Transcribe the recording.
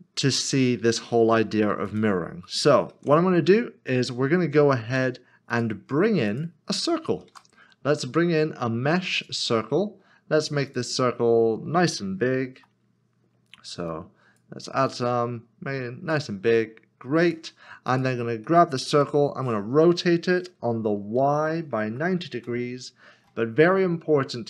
to see this whole idea of mirroring. So what I'm going to do is we're going to go ahead and bring in a circle. Let's bring in a mesh circle. Let's make this circle nice and big. So let's add some, make it nice and big. Great. And then I'm going to grab the circle. I'm going to rotate it on the Y by 90 degrees. But very important